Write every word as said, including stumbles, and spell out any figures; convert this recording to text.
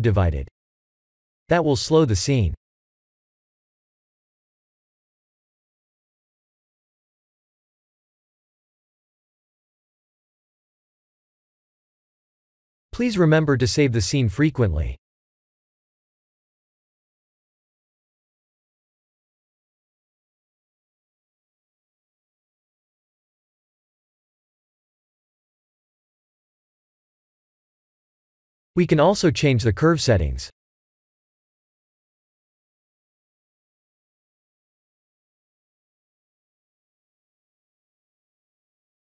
divided. That will slow the scene. Please remember to save the scene frequently. We can also change the curve settings.